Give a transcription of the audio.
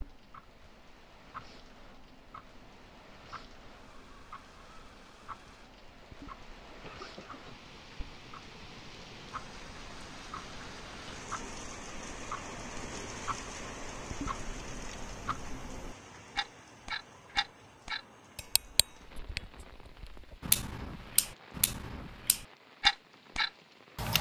(no speech)